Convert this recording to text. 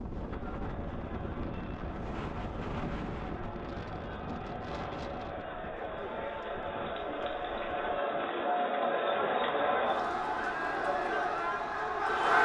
(no speech)